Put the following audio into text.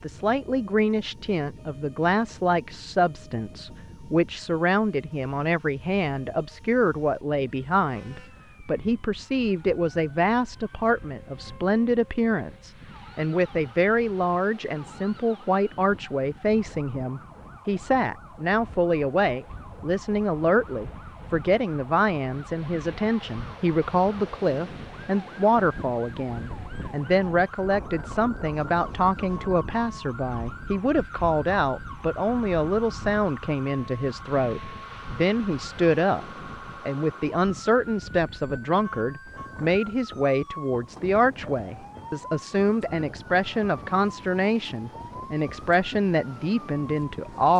The slightly greenish tint of the glass-like substance which surrounded him on every hand obscured what lay behind, but he perceived it was a vast apartment of splendid appearance, and with a very large and simple white archway facing him. He sat, now fully awake, listening alertly, forgetting the viands in his attention. He recalled the cliff and waterfall again, and then recollected something about talking to a passer-by. He would have called out, but only a little sound came into his throat. Then he stood up, and with the uncertain steps of a drunkard, made his way towards the archway. He assumed an expression of consternation, an expression that deepened into awe.